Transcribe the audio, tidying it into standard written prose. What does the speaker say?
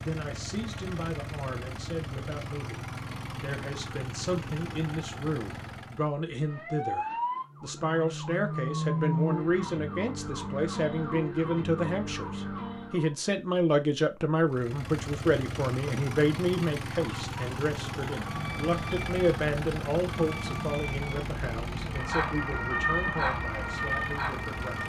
Then I seized him by the arm and said without moving, "There has been something in this room, gone in thither." The spiral staircase had been one reason against this place having been given to the Hampshires. He had sent my luggage up to my room, which was ready for me, and he bade me make haste and dress for dinner. Reluctantly abandoned all hopes of falling in with the hounds, and said we would return home by a slightly different route.